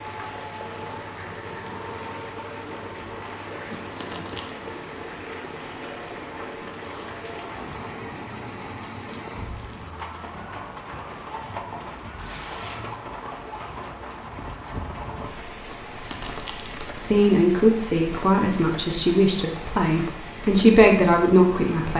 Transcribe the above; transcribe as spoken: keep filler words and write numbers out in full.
and could see quite as much as she wished of the play, and she begged that I would not quit my place.